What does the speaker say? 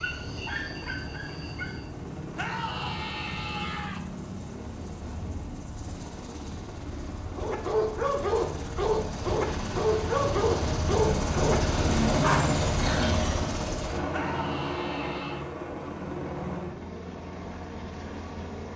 (no speech)